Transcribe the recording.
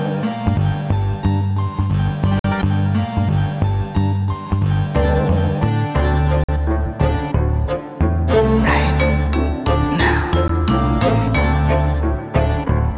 (no speech)